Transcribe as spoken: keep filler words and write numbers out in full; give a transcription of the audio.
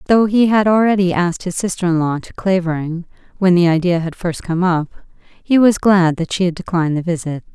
Though he had already asked his sister-in-law to Clavering when the idea had first come up, he was glad that she had declined the visit.